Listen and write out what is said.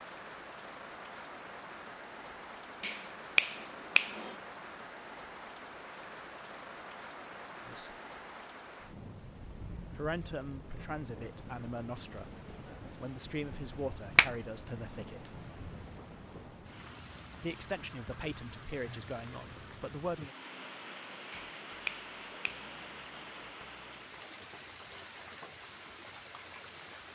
Tarentum pratransivit anima nostra, when the stream of his water carried us to the thicket. The extension of the patent of peerage is going on, but the wording...